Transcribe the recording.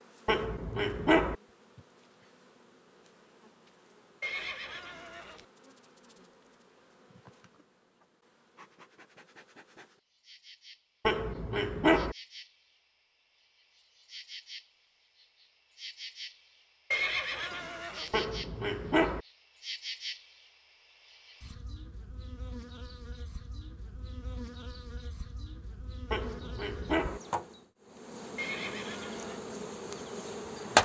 (no speech)